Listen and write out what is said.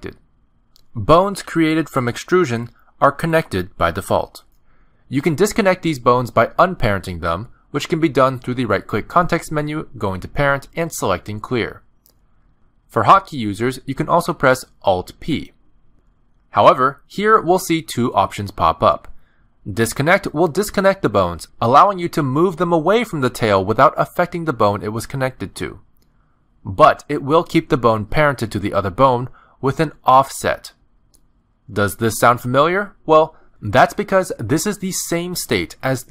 Bones created from extrusion are connected by default. You can disconnect these bones by unparenting them, which can be done through the right-click context menu, going to Parent, and selecting Clear. For hotkey users, you can also press Alt-P. However, here we'll see two options pop up. Disconnect will disconnect the bones, allowing you to move them away from the tail without affecting the bone it was connected to. But it will keep the bone parented to the other bone with an offset. Does this sound familiar? Well, that's because this is the same state as